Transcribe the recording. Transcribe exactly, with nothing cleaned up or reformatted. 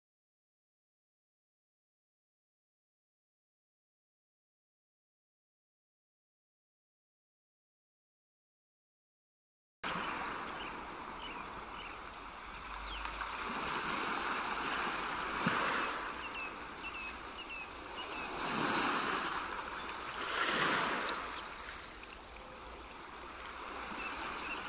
(no speech)